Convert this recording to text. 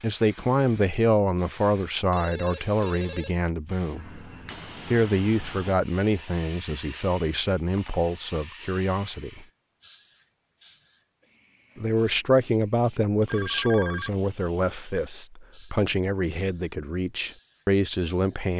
As they climbed the hill on the farther side, artillery began to boom. Here the youth forgot many things as he felt a sudden impulse of curiosity. They were striking about them with their swords and with their left fists, punching every head they could reach. Raised his limp hand